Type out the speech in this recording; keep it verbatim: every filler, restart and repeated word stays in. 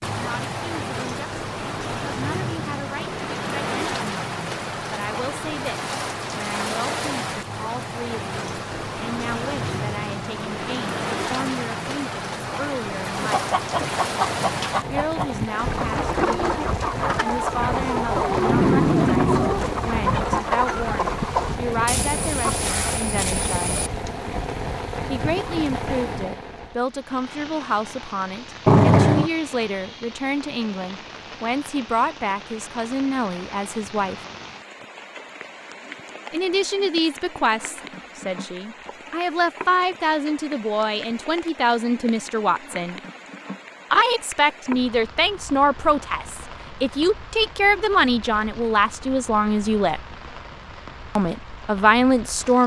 A lot of things have been justified, because none of you had a right to expect anything of me. But I will say this, that I am well pleased with all three of you, and now wish that I had taken pains to form your acquaintance earlier in life. Harold is now cast into the picture, and his father and mother did not recognize him when, without warning, he arrived at their residence in Devonshire. He greatly improved it, built a comfortable house upon it, and two years later returned to England, whence he brought back his cousin Nellie as his wife. "In addition to these bequests," said she, "I have left five thousand to the boy and twenty thousand to Mister Watson. I expect neither thanks nor protests. If you take care of the money, John, it will last you as long as you live." A violent storm